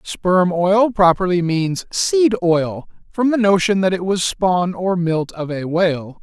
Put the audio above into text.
Sperm oil properly means seed oil, from the notion that it was spawn or milt of a whale.